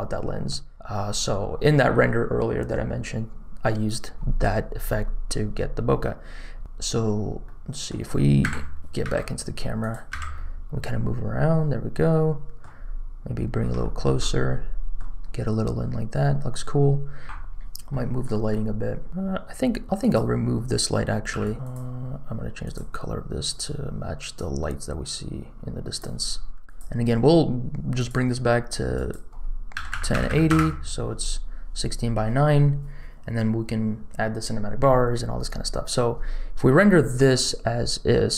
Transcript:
that lens. So in that render earlier that I mentioned, I used that effect to get the bokeh. So let's see if we get back into the camera, we kind of move around, there we go. Maybe bring a little closer, get a little in like that, looks cool. I might move the lighting a bit. I think I'll remove this light actually. I'm gonna change the color of this to match the lights that we see in the distance. And again, we'll just bring this back to 1080, so it's 16:9, and then we can add the cinematic bars and all this kind of stuff. So if we render this as is,